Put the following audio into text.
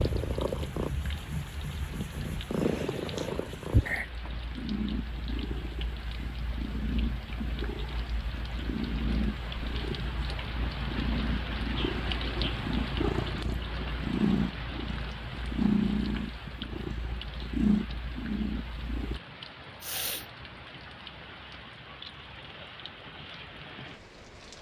(no speech)